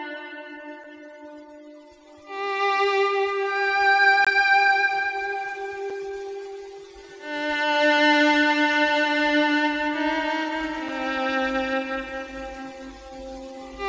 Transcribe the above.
(no speech)